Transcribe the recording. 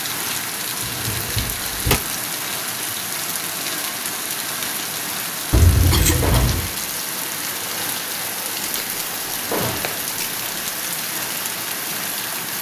(no speech)